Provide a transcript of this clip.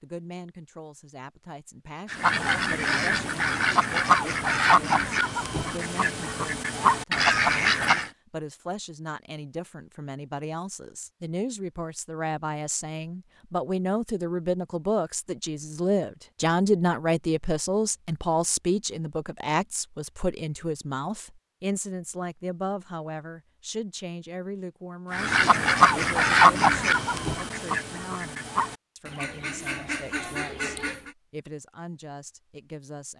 The good man controls his appetites and passions, but his but his flesh is not any different from anybody else's. The news reports the rabbi as saying, "But we know through the rabbinical books that Jesus lived." John did not write the epistles, and Paul's speech in the book of Acts was put into his mouth. Incidents like the above, however, should change every lukewarm righteousness for making the same mistake twice. If it is unjust, it gives us